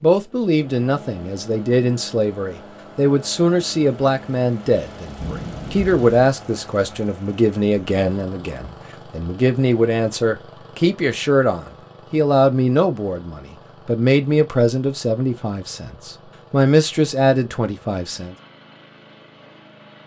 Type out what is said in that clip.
Both believed in nothing as they did in slavery. They would sooner see a black man dead than free. Peter would ask this question of McGivney again and again, and McGivney would answer, "Keep your shirt on. He allowed me no board money, but made me a present of 75 cents. My mistress added 25 cents.